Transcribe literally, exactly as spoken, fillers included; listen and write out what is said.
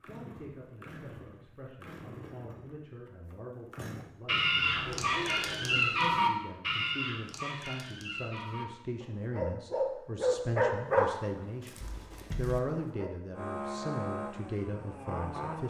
While we take up and discuss our expression on the fall of immature and larval forms of life, and the necessity that conceiving of some factor besides mere stationariness, or suspension, or stagnation, there are other data that are similar to data of forms of fishes.